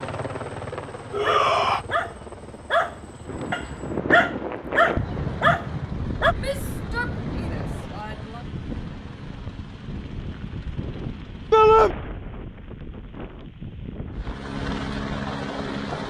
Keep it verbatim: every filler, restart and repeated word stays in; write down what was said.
Mister Penis, I'd love... Philip!